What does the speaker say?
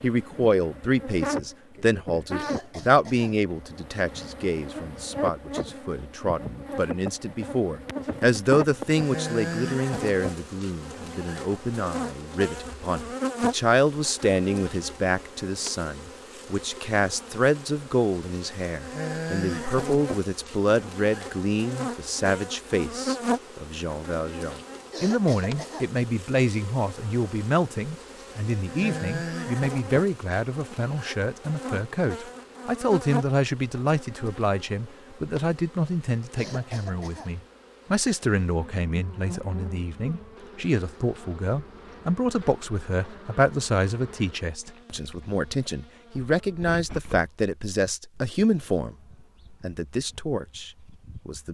He recoiled 3 paces, then halted, without being able to detach his gaze from the spot which his foot had trodden but an instant before, as though the thing which lay glittering there in the gloom had been an open eye riveted upon him. The child was standing with his back to the sun, which cast threads of gold in his hair, and empurpled with its blood-red gleam the savage face of Jean Valjean. In the morning it may be blazing hot and you will be melting, and in the evening you may be very glad of a flannel shirt and a fur coat. I told him that I should be delighted to oblige him, but that I did not intend to take my camera with me. My sister-in-law came in later on in the evening. She is a thoughtful girl, and brought a box with her about the size of a tea chest. With more attention, he recognized the fact that it possessed a human form, and that this torch was the